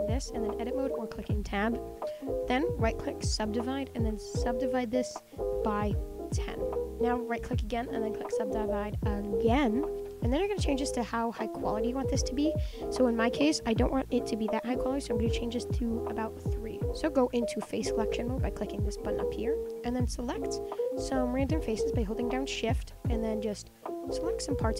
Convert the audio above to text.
this and then edit mode, or clicking tab. Then right click subdivide and then subdivide this by 10. Now right click again and then click subdivide again. And then you're going to change this to how high quality you want this to be. So in my case, I don't want it to be that high quality, so I'm going to change this to about 3. So go into face selection mode by clicking this button up here, and then select some random faces by holding down shift, and then just select some parts